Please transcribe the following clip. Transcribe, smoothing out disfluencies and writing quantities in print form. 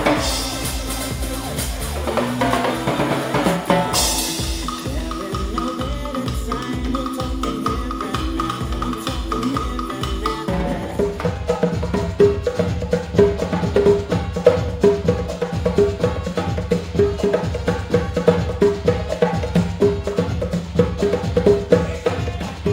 (no speech)